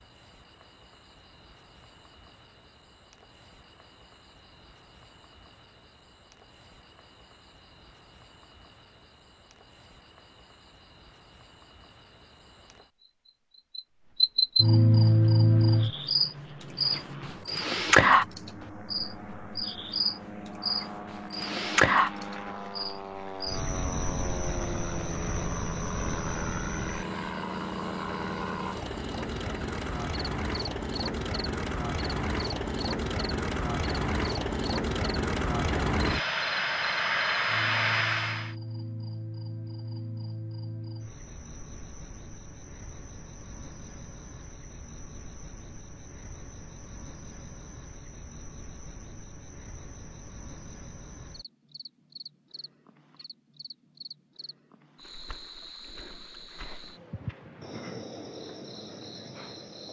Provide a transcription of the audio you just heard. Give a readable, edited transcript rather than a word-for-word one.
(no speech)